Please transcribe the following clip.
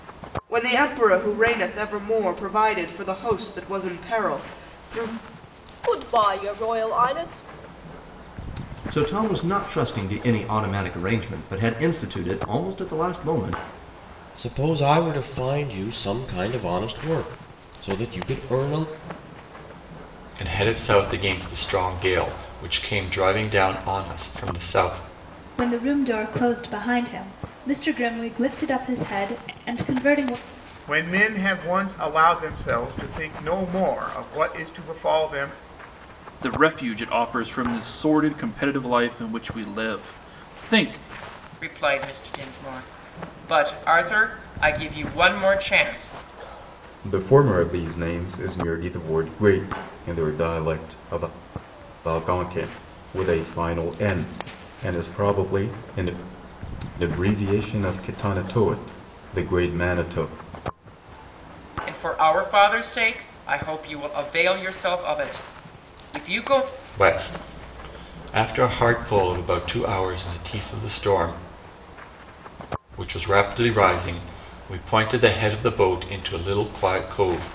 When the Emperor who reigneth evermore provided for the host that was in peril, through... Goodbye, your Royal Highness. So Tom was not trusting to any automatic arrangement, but had instituted, almost at the last moment, suppose I were to find you some kind of honest work, so that you could earn a... and headed south against the strong gale, which came driving down on us from the south. When the room door closed behind him, Mr. Grimwig lifted up his head, and converting... When men have once allowed themselves to think no more of what is to befall them, the refuge it offers from this sordid competitive life in which we live. Think, replied Mr. Dinsmore. But, Arthur, I give you one more chance. The former of these names is merely the word great in their dialect of Algonquin, with a final N, and is probably an abbreviation of Kitanatoet, the great Manitou. And for our father's sake, I hope you will avail yourself of it. If you go west, after a hard pull of about 2 hours in the teeth of the storm, which was rapidly rising, we pointed the head of the boat into a little quiet cove